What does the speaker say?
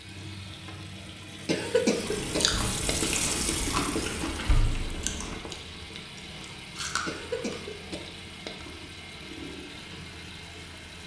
(no speech)